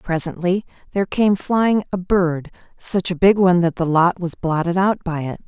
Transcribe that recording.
Presently there came flying a bird, such a big one that the lot was blotted out by it.